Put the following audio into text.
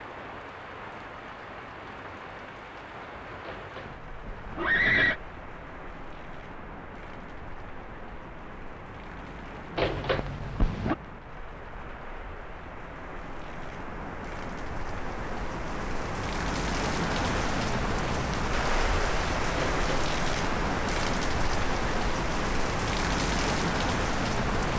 (no speech)